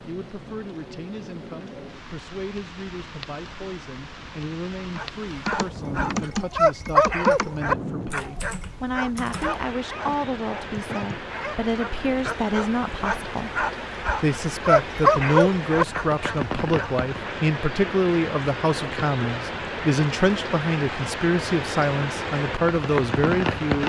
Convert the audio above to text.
He would prefer to retain his income, persuade his readers to buy poison, and remain free personally when touching the stuff he recommended for pay. When I am happy, I wish all the world to be so, but it appears that is not possible. They suspect that the known gross corruption of public life, and particularly of the House of Commons, is entrenched behind a conspiracy of silence on the part of those very few